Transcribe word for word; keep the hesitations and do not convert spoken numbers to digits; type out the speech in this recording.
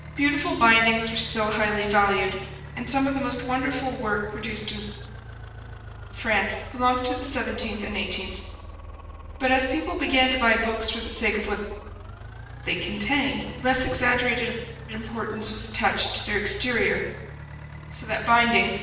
Beautiful bindings were still highly valued, and some of the most wonderful work produced in France belongs to the seventeenth and eighteenth. But as people began to buy books for the sake of what they contained, less exaggerated importance was attached to their exterior, so that bindings,